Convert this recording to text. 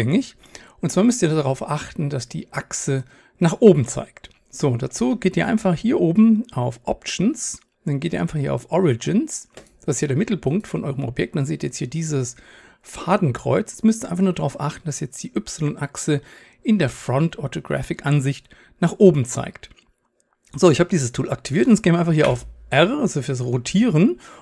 Und zwar müsst ihr darauf achten, dass die Achse nach oben zeigt. So, dazu geht ihr einfach hier oben auf Options, dann geht ihr einfach hier auf Origins. Das ist hier der Mittelpunkt von eurem Objekt. Dann seht ihr jetzt hier dieses Fadenkreuz. Jetzt müsst ihr einfach nur darauf achten, dass jetzt die Y-Achse in der Front Orthographic Ansicht nach oben zeigt. So, ich habe dieses Tool aktiviert und jetzt gehen wir einfach hier auf R, also fürs Rotieren.